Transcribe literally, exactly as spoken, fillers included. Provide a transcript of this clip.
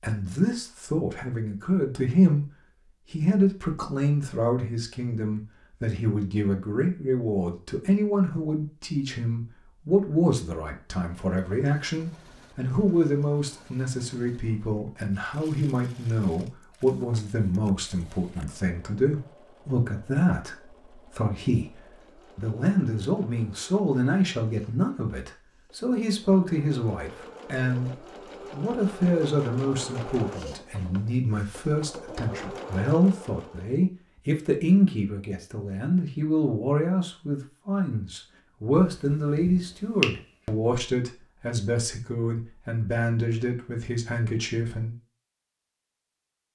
And this thought having occurred to him, he had it proclaimed throughout his kingdom that he would give a great reward to anyone who would teach him what was the right time for every action, and who were the most necessary people, and how he might know what was the most important thing to do. "Look at that," thought he. "The land is all being sold, and I shall get none of it." So he spoke to his wife, and "What affairs are the most important and need my first attention?" "Well," thought they, "if the innkeeper gets the land, he will worry us with fines, worse than the lady's steward." He washed it as best he could, and bandaged it with his handkerchief, and